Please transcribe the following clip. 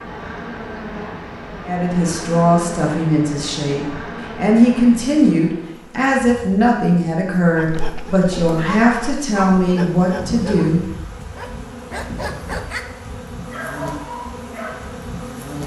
Added his straw stuffing into shape, and he continued as if nothing had occurred. But you'll have to tell me what to do.